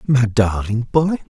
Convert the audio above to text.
My darling boy.